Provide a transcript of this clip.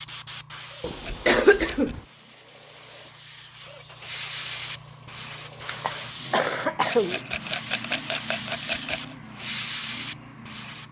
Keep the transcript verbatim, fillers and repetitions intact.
(no speech)